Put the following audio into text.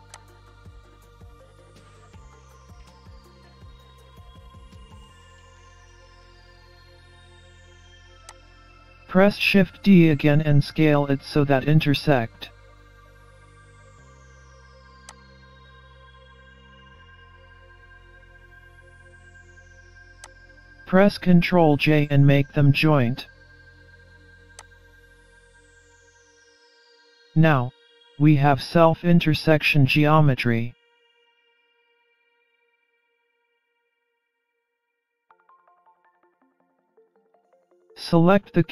Press Shift D again and scale it so that intersect. Press Ctrl J and make them joint. Now, we have self-intersection geometry. Select the